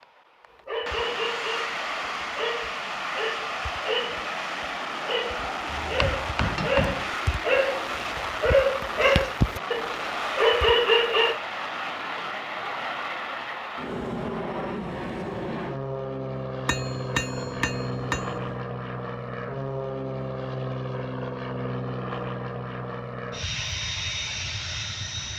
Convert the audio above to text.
(no speech)